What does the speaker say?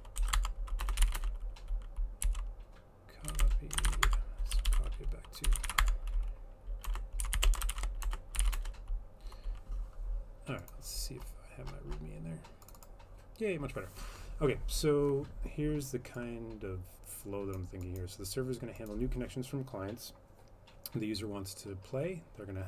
Copy. Let's copy it back to. All right, let's see if I have my README in there. Yay, much better. Okay, so here's the kind of flow that I'm thinking here. So the server is going to handle new connections from clients. The user wants to play. They're going to